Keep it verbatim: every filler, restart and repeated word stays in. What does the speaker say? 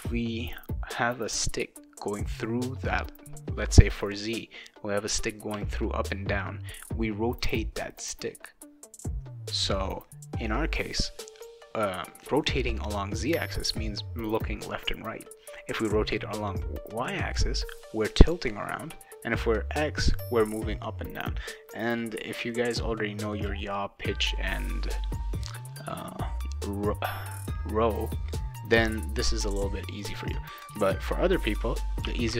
we have a stick going through that, let's say for Z, we have a stick going through up and down, we rotate that stick. So in our case, uh, rotating along Z-axis means looking left and right. If we rotate along Y-axis, we're tilting around, and if we're X, we're moving up and down. And if you guys already know your yaw, pitch, and uh, row, then this is a little bit easy for you. But for other people, the easiest